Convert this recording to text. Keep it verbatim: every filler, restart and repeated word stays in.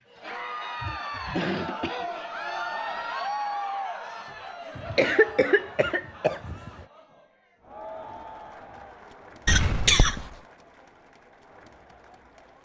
(no speech)